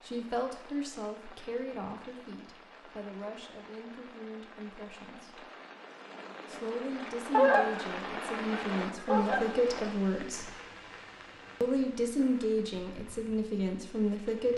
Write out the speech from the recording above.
She felt herself carried off her feet by the rush of incoherent impressions, slowly disengaging its significance from the thicket of words.